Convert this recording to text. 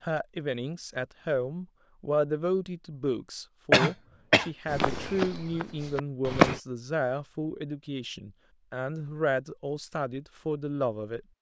Her evenings at home were devoted to books, for she had the true New England woman's desire for education, and read or studied for the love of it.